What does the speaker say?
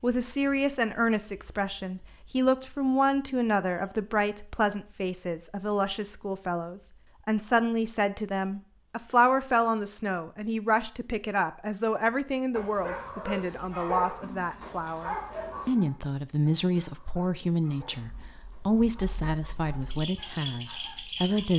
With a serious and earnest expression, he looked from one to another of the bright, pleasant faces of the luscious schoolfellows, and suddenly said to them, "A flower fell on the snow," and he rushed to pick it up, as though everything in the world depended on the loss of that flower. Kenyon thought of the miseries of poor human nature, always dissatisfied with what it has, ever